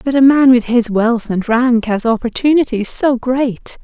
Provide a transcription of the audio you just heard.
But a man with his wealth and rank has opportunities so great.